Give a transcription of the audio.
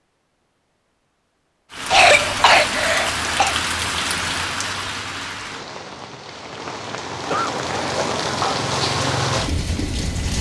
(no speech)